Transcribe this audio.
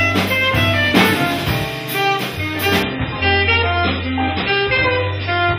(no speech)